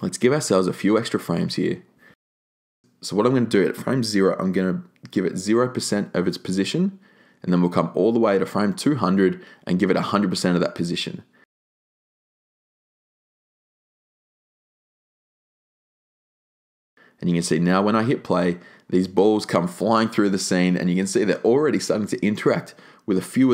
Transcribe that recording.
Let's give ourselves a few extra frames here. So what I'm going to do at frame 0, I'm going to give it 0% of its position, and then we'll come all the way to frame 200 and give it 100% of that position. And you can see now when I hit play, these balls come flying through the scene, and you can see they're already starting to interact with a few